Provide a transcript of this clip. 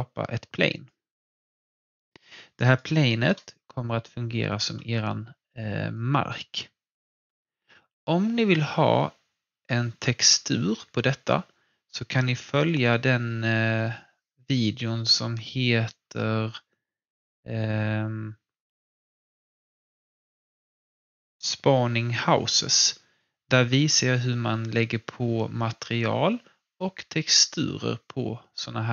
skapa ett plane. Det här planet kommer att fungera som eran mark. Om ni vill ha en textur på detta så kan ni följa den videon som heter Spawning Houses. Där visar jag hur man lägger på material och texturer på sådana här